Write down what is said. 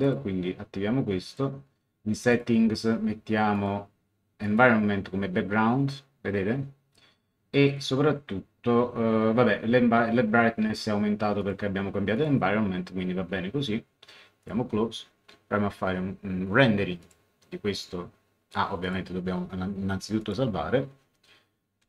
quindi attiviamo questo. In settings mettiamo environment come background, vedete? E soprattutto vabbè, le brightness è aumentato perché abbiamo cambiato l'environment, quindi va bene così. Andiamo close, proviamo a fare un rendering di questo. Ovviamente dobbiamo innanzitutto salvare.